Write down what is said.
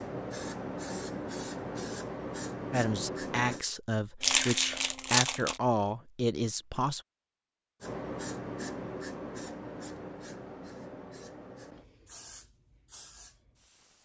Adam's acts, of which, after all, it is possible